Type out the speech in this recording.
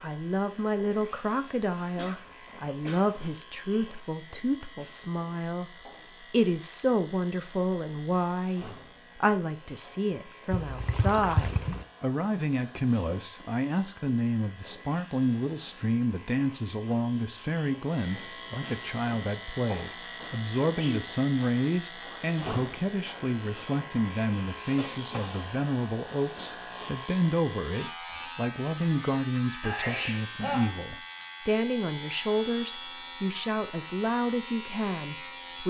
I love my little crocodile, I love his truthful, toothful smile. It is so wonderful and wide, I like to see it from outside. Arriving at Camillus, I ask the name of the sparkling little stream that dances along this fairy glen like a child at play, absorbing the sun rays and coquettishly reflecting them in the faces of the venerable oaks that bend over it like loving guardians protecting it from evil. Standing on your shoulders, you shout as loud as you can,